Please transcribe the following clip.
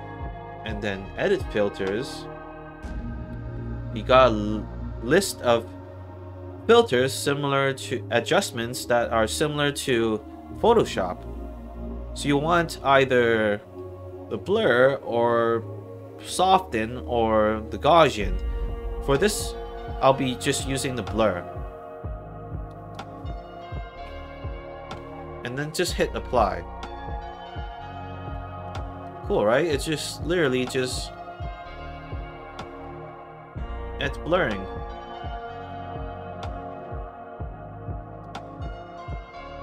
And then edit filters. We got a list of filters similar to adjustments that are similar to Photoshop. So you want either the blur or soften or the Gaussian. For this, I'll be just using the blur. And then just hit apply. Cool, right? It's just literally just... it's blurring.